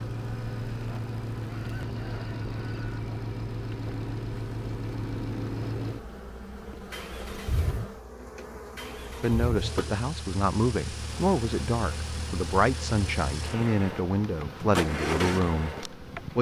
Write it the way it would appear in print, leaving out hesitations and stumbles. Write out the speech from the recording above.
Then noticed that the house was not moving, nor was it dark, for the bright sunshine came in at the window, flooding the little room.